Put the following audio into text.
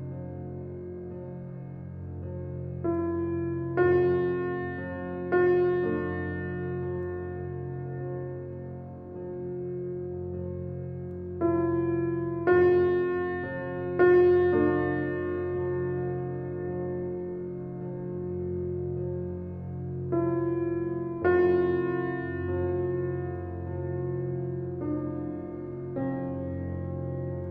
(no speech)